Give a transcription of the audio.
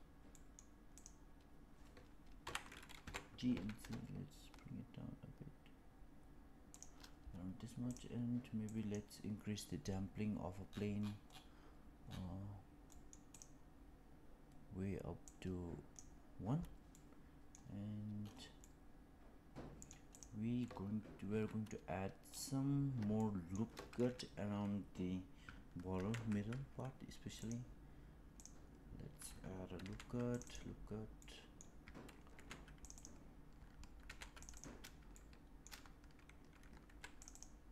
GNC, let's bring it down a bit, around this much, and maybe let's increase the damping of a plane way up to 1, and we're going to add some more loop cut around the border middle part especially. Let's add a loop cut.